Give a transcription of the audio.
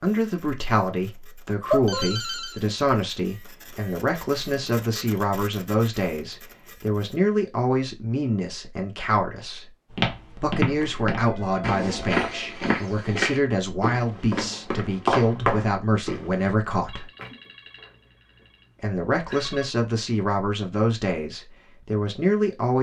Under the brutality, the cruelty, the dishonesty, and the recklessness of the sea robbers of those days, there was nearly always meanness and cowardice. Buccaneers were outlawed by the Spanish, and were considered as wild beasts to be killed without mercy whenever caught. And the recklessness of the sea robbers of those days, there was nearly always